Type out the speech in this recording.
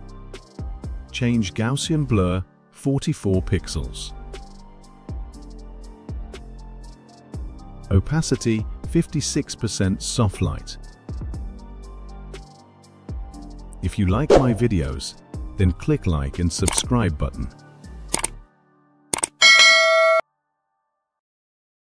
Change Gaussian blur 44 pixels. Opacity 56% soft light. If you like my videos, then click like and subscribe button.